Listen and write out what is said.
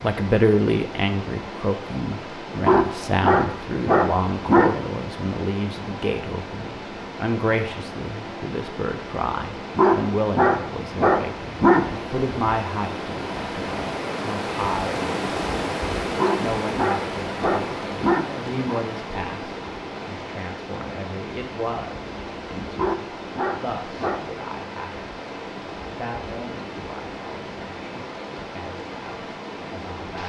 like a bitterly angry croaking ran a sound through the long corridors when the leaves of the gate opened. Ungraciously did this bird cry, unwillingly was it awakened. At the foot of my height, no high, no one after. Leave what is past, and transform every it was into thus would I have it. That only do I know, and out, and all that.